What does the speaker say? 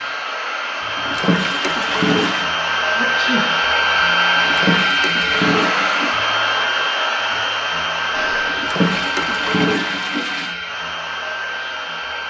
(no speech)